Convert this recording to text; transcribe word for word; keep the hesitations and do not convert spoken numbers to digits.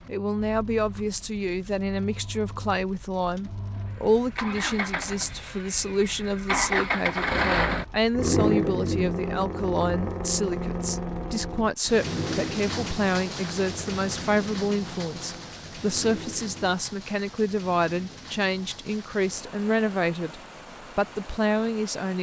It will now be obvious to you that in a mixture of clay with lime, all the conditions exist for the solution of the silicated clay and the solubility of the alkaline silicates. It is quite certain that careful ploughing exerts the most favourable influence. The surface is thus mechanically divided, changed, increased, and renovated, but the ploughing is only